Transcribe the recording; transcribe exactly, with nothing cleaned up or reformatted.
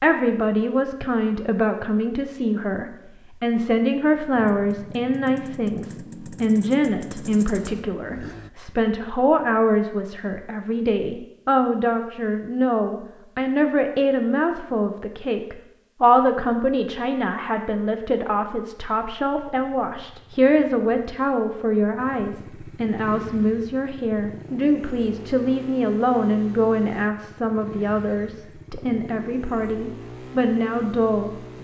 Everybody was kind about coming to see her, and sending her flowers and nice things, and Janet, in particular, spent whole hours with her every day. "Oh, doctor, no, I never ate a mouthful of the cake." All the company china had been lifted off its top shelf and washed. "Here is a wet towel for your eyes, and I'll smooth your hair. Do please to leave me alone and go and ask some of the others in every party." But now Dole,